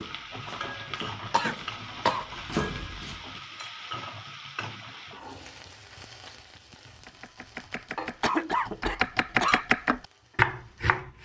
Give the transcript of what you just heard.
(no speech)